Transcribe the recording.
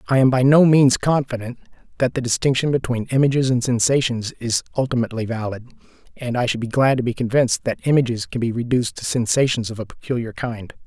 I am by no means confident that the distinction between images and sensations is ultimately valid, and I should be glad to be convinced that images can be reduced to sensations of a peculiar kind.